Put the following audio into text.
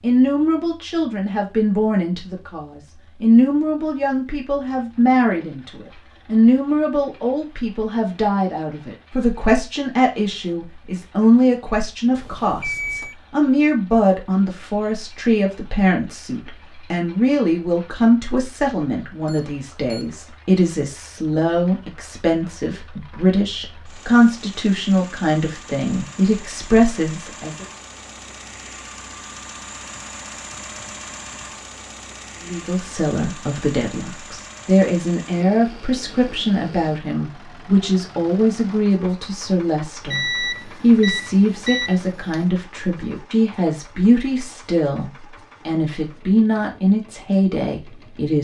Innumerable children have been born into the cause. Innumerable young people have married into it. Innumerable old people have died out of it. For the question at issue is only a question of costs, a mere bud on the forest tree of the parent suit, and really will come to a settlement one of these days. It is a slow, expensive, British, constitutional kind of thing. It expresses as a legal seller of the Dedlocks. There is an air of prescription about him which is always agreeable to Sir Leicester. He receives it as a kind of tribute. She has beauty still, and if it be not in its heyday, it is